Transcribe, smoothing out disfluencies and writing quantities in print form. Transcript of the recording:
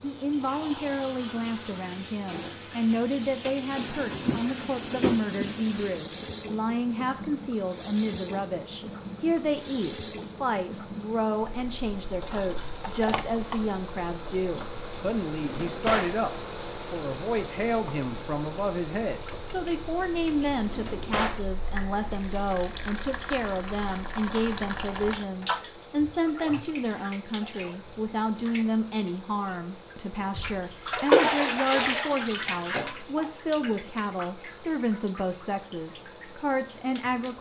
He involuntarily glanced around him and noted that they had perched on the corpse of a murdered Hebrew, lying half-concealed amid the rubbish. Here they eat, fight, grow, and change their coats, just as the young crabs do. Suddenly, he started up, for a voice hailed him from above his head. So the 4 named men took the captives and let them go, and took care of them, and gave them provisions, and sent them to their own country, without doing them any harm, to pasture. And the great yard before his house was filled with cattle, servants of both sexes, carts and agricultural